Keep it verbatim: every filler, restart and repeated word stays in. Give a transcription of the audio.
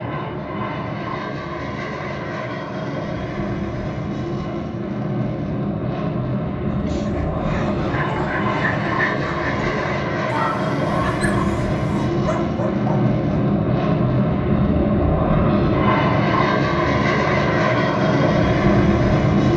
(no speech)